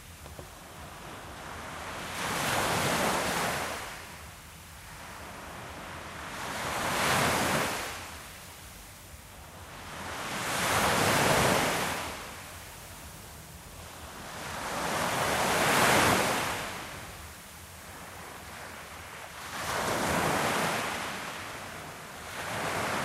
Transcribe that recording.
(no speech)